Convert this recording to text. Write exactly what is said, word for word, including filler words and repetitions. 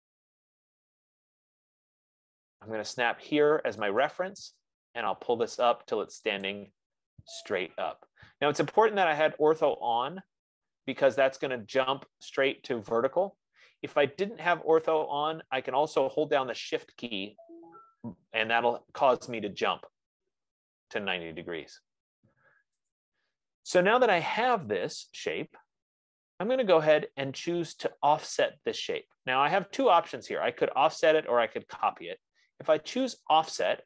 I'm going to snap here as my reference, and I'll pull this up till it's standing straight up. Now it's important that I had ortho on because that's going to jump straight to vertical. If I didn't have ortho on, I can also hold down the shift key and that'll cause me to jump to ninety degrees. So now that I have this shape, I'm going to go ahead and choose to offset this shape. Now I have two options here. I could offset it or I could copy it. If I choose offset,